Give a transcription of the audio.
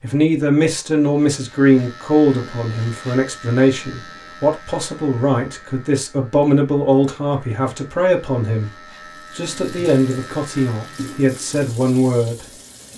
If neither Mr. nor Mrs. Green called upon him for an explanation, what possible right could this abominable old harpy have to prey upon him? Just at the end of the cotillon he had said one word.